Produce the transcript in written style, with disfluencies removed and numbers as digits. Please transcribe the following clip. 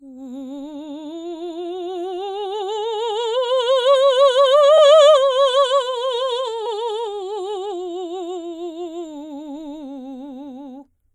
(no speech)